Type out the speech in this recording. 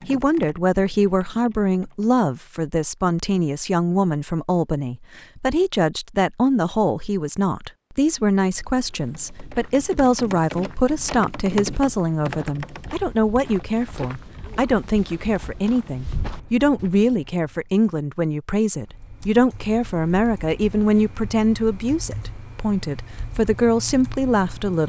He wondered whether he were harboring love for this spontaneous young woman from Albany, but he judged that on the whole he was not. These were nice questions, but Isabel's arrival put a stop to his puzzling over them. "I don't know what you care for. I don't think you care for anything. You don't really care for England when you praise it. You don't care for America even when you pretend to abuse it," pointed, for the girl simply laughed a little.